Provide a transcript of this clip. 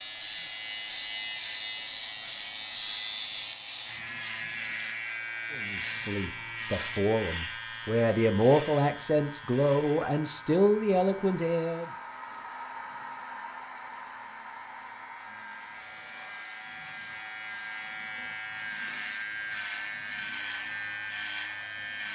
Sleep before them, where the immortal accents glow and still the eloquent air.